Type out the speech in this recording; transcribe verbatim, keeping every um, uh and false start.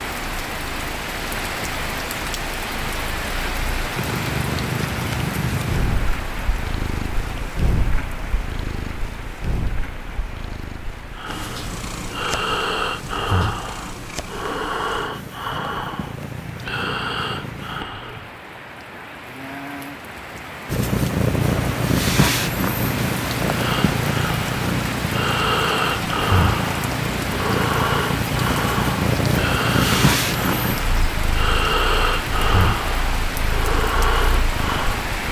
(no speech)